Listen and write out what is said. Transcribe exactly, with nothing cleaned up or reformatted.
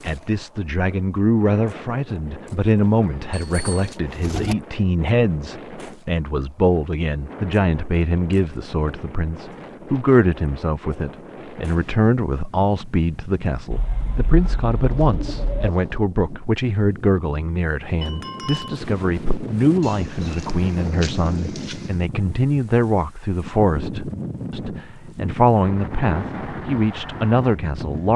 At this the dragon grew rather frightened, but in a moment had recollected his eighteen heads, and was bold again. The giant bade him give the sword to the prince, who girded himself with it, and returned with all speed to the castle. The prince got up at once, and went to a brook which he heard gurgling near at hand. This discovery put new life into the queen and her son, and they continued their walk through the forest, and following the path, he reached another castle,